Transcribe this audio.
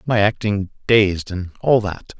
by acting dazed and all that.